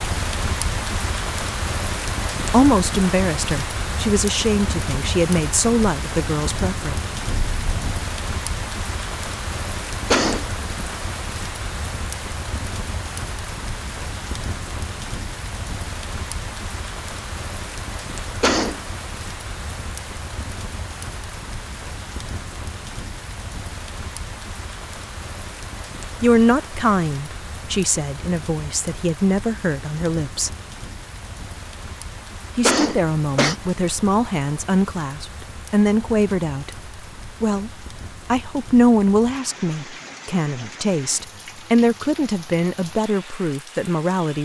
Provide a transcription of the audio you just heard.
almost embarrassed her. She was ashamed to think she had made so light of the girl's preference. "You are not kind," she said in a voice that he had never heard on her lips. He stood there a moment with her small hands unclasped, and then quavered out, "Well, I hope no one will ask me." Canon of taste, and there couldn't have been a better proof that morality